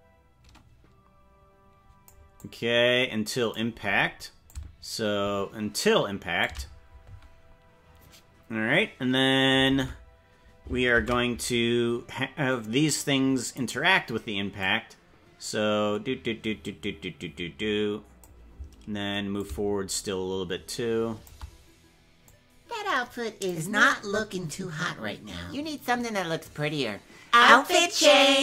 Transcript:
Okay, until impact. So, until impact. Alright, and then we are going to have these things interact with the impact. So, and then move forward still a little bit too. That outfit is not looking too hot right now. You need something that looks prettier. Outfit change!